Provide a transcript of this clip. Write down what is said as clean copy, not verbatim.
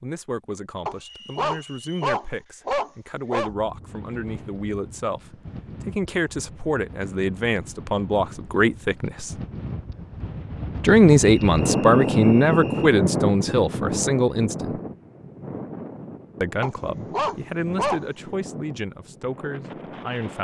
When this work was accomplished, the miners resumed their picks and cut away the rock from underneath the wheel itself, taking care to support it as they advanced upon blocks of great thickness. During these 8 months, Barbicane never quitted Stones Hill for a single instant. The gun club, he had enlisted a choice legion of stokers, iron